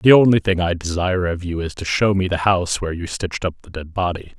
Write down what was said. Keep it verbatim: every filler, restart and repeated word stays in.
The only thing I desire of you is to show me the house where you stitched up the dead body.